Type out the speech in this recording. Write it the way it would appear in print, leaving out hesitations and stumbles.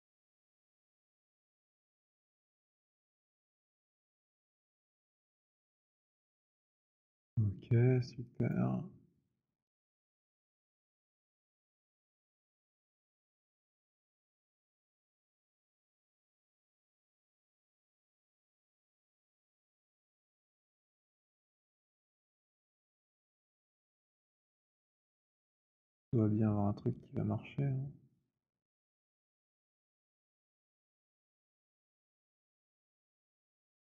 OK, super. Il doit bien avoir un truc qui va marcher, hein.